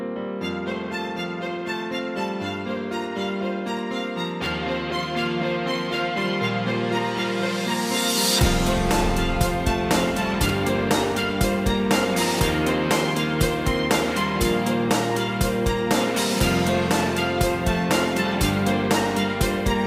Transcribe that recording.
(no speech)